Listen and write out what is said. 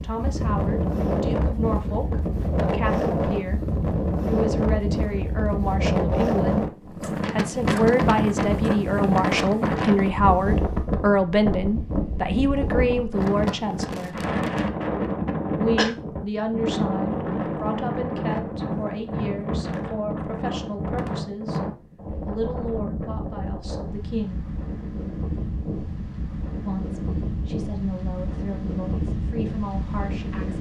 Thomas Howard, Duke of Norfolk, of Catholic peer, who was hereditary Earl Marshal of England, had sent word by his deputy Earl Marshal, Henry Howard, Earl Bendon, that he would agree with the Lord Chancellor. We, the undersigned, brought up and kept for 8 years, for professional purposes, a little lord got by us of the king. Once, she said in a low, thrilling voice, free from all harsh accents.